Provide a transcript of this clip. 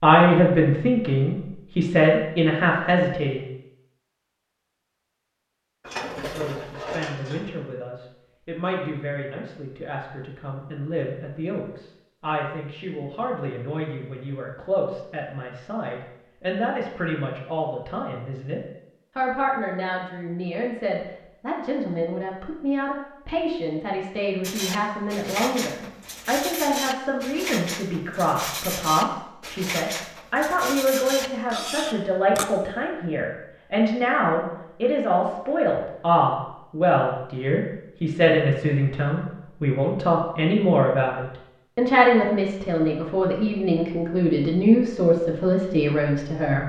I have been thinking, he said in a half hesitating. To spend the winter with us, it might do very nicely to ask her to come and live at the Oaks. I think she will hardly annoy you when you are close at my side, and that is pretty much all the time, isn't it? Her partner now drew near and said, "That gentleman would have put me out of patience had he stayed with you half a minute longer." "I think I have some reasons to be cross, Papa," she said. "I thought we were going to have such a delightful time here, and now it is all spoiled." "Ah, well, dear," he said in a soothing tone, "we won't talk any more about it." In chatting with Miss Tilney before the evening concluded, a new source of felicity arose to her.